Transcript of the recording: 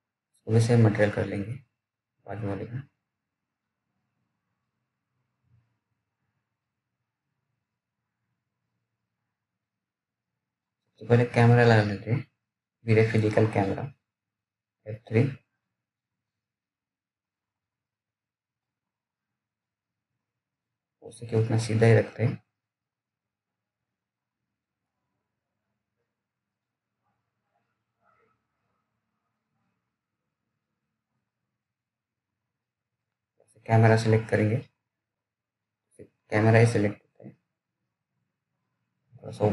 वैसे मटेरियल कर लेंगे बाद में लिखना। तो पहले कैमरा लगा लेते हैं, वीरे फिजिकल कैमरा F3। उसे उतना सीधा ही रखते हैं। कैमरा सेलेक्ट करेंगे, कैमरा ही सेलेक्ट करते हैं, थोड़ा सा